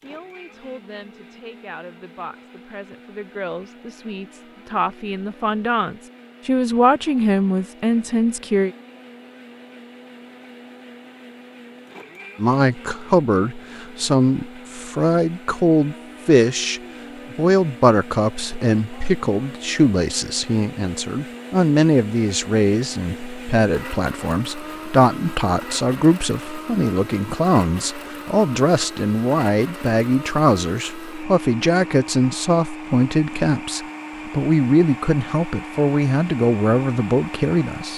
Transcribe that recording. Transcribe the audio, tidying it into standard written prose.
He only told them to take out of the box the present for the girls, the sweets, the toffee, and the fondants. She was watching him with intense curiosity. My cupboard, some fried cold fish, boiled buttercups, and pickled shoelaces, he answered. On many of these raised and padded platforms, Dot and Tot saw groups of funny-looking clowns, all dressed in wide, baggy trousers, puffy jackets, and soft-pointed caps. But we really couldn't help it, for we had to go wherever the boat carried us.